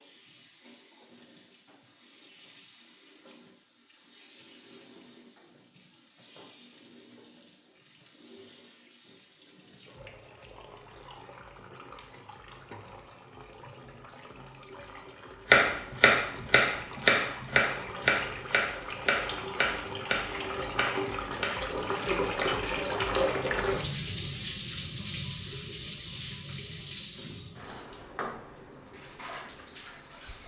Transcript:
(no speech)